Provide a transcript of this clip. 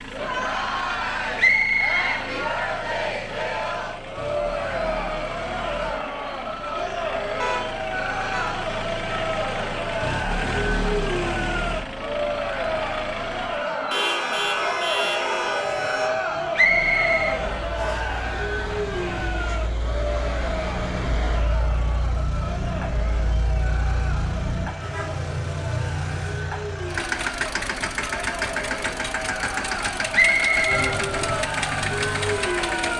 (no speech)